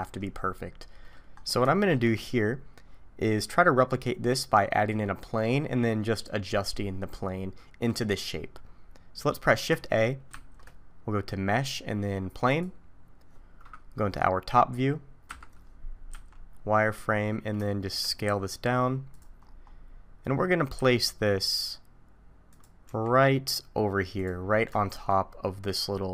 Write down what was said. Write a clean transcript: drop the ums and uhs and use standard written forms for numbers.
have to be perfect. So what I'm going to do here is try to replicate this by adding in a plane and then just adjusting the plane into this shape. So let's press Shift A, we'll go to Mesh and then Plane, go into our top view, wireframe, and then just scale this down, and we're going to place this right over here, right on top of this little